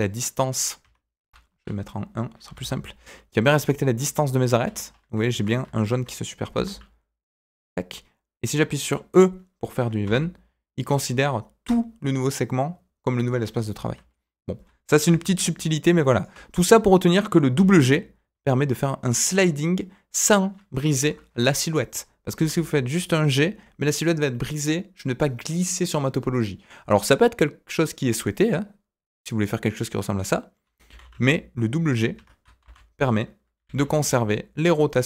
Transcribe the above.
la distance. Je vais mettre en 1, ce sera plus simple. Qui va bien respecter la distance de mes arêtes. Vous voyez, j'ai bien un jaune qui se superpose. Tac. Et si j'appuie sur E pour faire du even, il considère tout le nouveau segment comme le nouvel espace de travail. Bon, ça c'est une petite subtilité, mais voilà. Tout ça pour retenir que le double G permet de faire un sliding sans briser la silhouette. Parce que si vous faites juste un G, mais la silhouette va être brisée, je ne vais pas glisser sur ma topologie. Alors ça peut être quelque chose qui est souhaité, hein, si vous voulez faire quelque chose qui ressemble à ça, mais le double G permet de conserver les rotations